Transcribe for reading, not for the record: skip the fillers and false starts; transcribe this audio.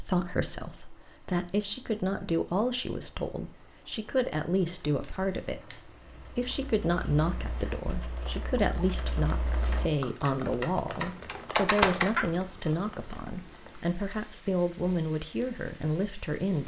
thought herself that if she could not do all she was told, she could at least do a part of it. If she could not knock at the door, she could at least knock, say, on the wall, for there was nothing else to knock upon, and perhaps the old woman would hear her and lift her in